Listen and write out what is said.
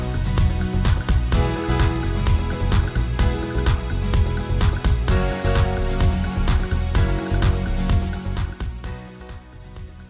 (no speech)